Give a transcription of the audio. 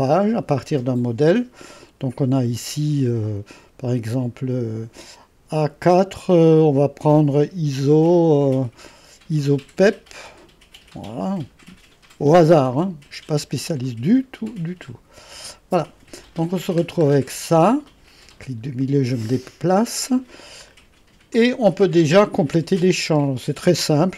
à partir d'un modèle. Donc on a ici par exemple A4, on va prendre ISOPEP, voilà, au hasard, hein. Je ne suis pas spécialiste du tout. Voilà, donc on se retrouve avec ça, clic de milieu, je me déplace, et on peut déjà compléter les champs, c'est très simple.